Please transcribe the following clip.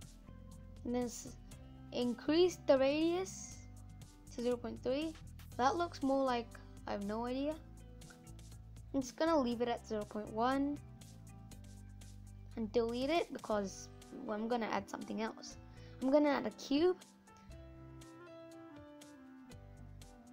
And then increase the radius to 0.3. That looks more like, I have no idea. I'm just gonna leave it at 0.1 and delete it because I'm gonna add something else. I'm gonna add a cube.